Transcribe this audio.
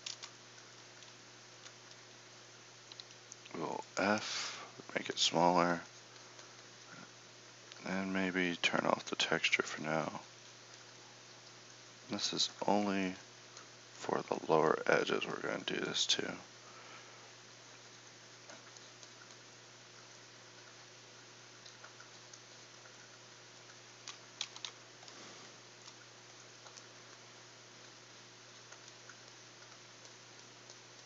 We'll F, make it smaller, and maybe turn off the texture for now. This is only for the lower edges we're going to do this to.